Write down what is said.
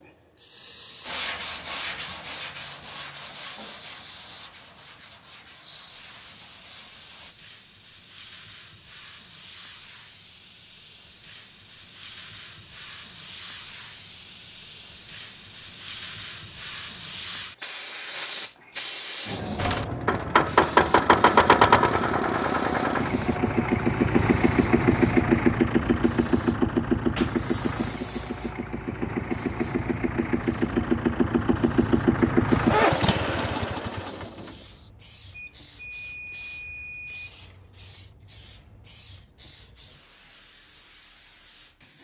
(no speech)